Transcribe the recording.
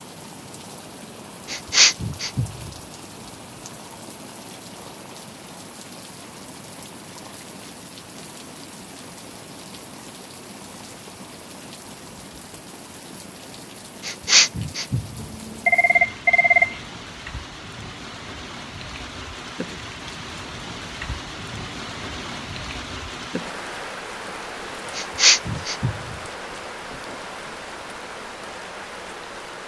(no speech)